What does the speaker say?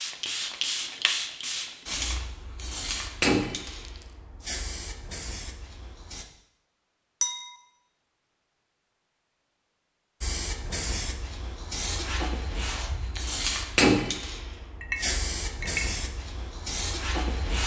(no speech)